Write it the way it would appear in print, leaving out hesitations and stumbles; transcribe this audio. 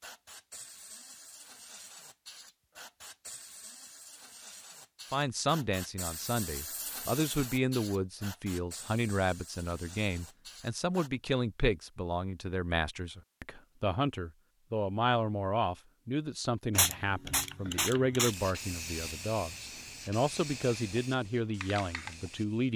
Find some dancing on Sunday. Others would be in the woods and fields, hunting rabbits and other game, and some would be killing pigs belonging to their masters. The hunter, though a mile or more off, knew that something had happened from the irregular barking of the other dogs, and also because he did not hear the yelling of the two leading